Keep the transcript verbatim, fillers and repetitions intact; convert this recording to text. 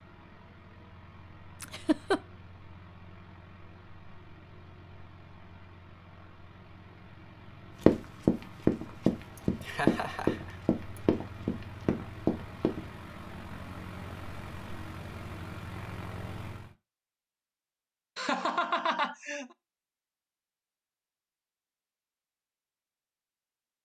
(no speech)